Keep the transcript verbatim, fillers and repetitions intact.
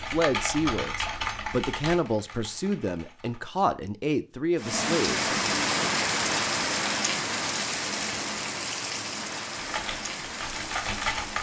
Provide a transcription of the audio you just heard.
fled seawards, but the cannibals pursued them and caught and ate three of the slaves.